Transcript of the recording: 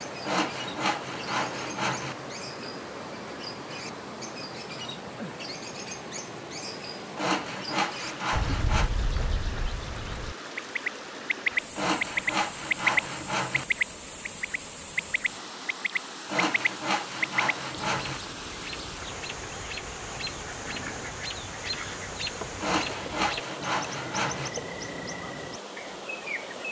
(no speech)